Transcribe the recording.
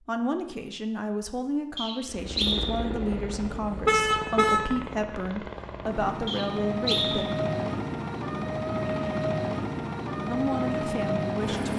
On one occasion, I was holding a conversation with one of the leaders in Congress, Uncle Pete Hepburn, about the railroad rate bill. Someone in the family wished to